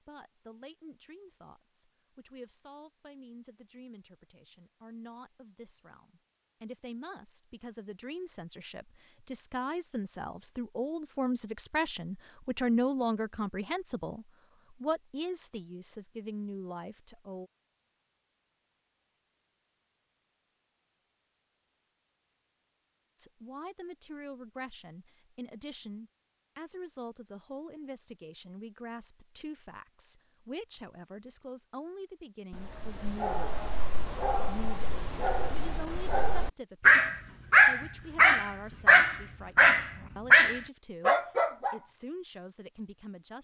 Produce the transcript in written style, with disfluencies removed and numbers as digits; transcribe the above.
But the latent dream thoughts, which we have solved by means of the dream interpretation, are not of this realm. And if they must, because of the dream censorship, disguise themselves through old forms of expression which are no longer comprehensible, what is the use of giving new life to old? Why the material regression in addition? As a result of the whole investigation, we grasp two facts, which, however, disclose only the beginnings of new worlds, new death. It is only a deceptive appearance by which we have allowed ourselves to be frightened. Well, at the age of 2, it soon shows that it can become adjusted